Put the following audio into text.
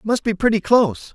Must be pretty close.